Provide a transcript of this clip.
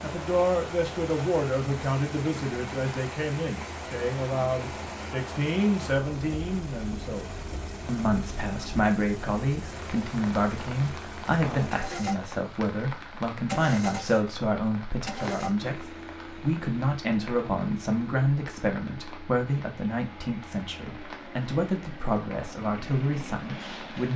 At the door there stood a warder who counted the visitors as they came in, saying aloud, 16, 17, and so on. Months passed, my brave colleagues, continued Barbicane. I have been asking myself whether, while confining ourselves to our own particular objects, we could not enter upon some grand experiment worthy of the 19th century, and whether the progress of artillery science would